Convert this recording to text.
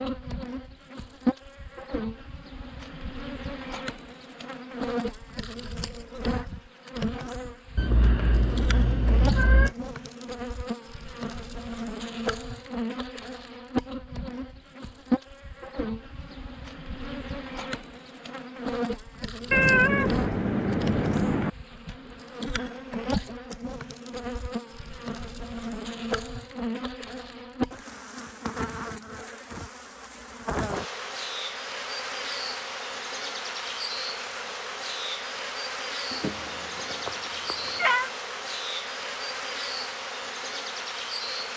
(no speech)